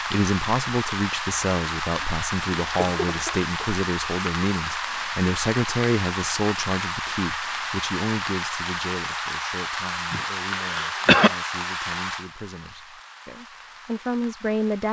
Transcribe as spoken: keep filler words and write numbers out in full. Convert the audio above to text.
It is impossible to reach the cells without passing through the hall where the state inquisitors hold their meetings, and their secretary has the sole charge of the key, which he only gives to the jailer for a short time in the early morning while he is attending to the prisoners. And from his brain the